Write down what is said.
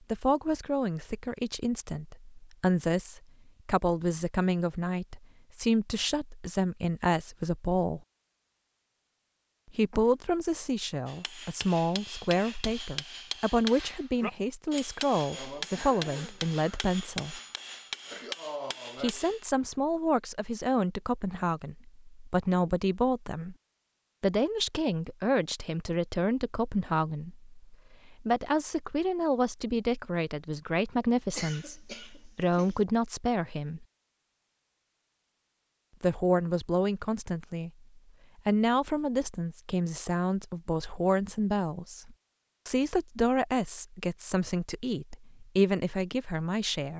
The fog was growing thicker each instant, and this, coupled with the coming of night, seemed to shut them in as with a pall. He pulled from the seashell a small square of paper, upon which had been hastily scrawled the following in lead pencil: He sent some small works of his own to Copenhagen, but nobody bought them. The Danish king urged him to return to Copenhagen, but as the Quirinal was to be decorated with great magnificence, Rome could not spare him. The horn was blowing constantly, and now from a distance came the sounds of both horns and bells. See that Dora S. gets something to eat, even if I give her my share.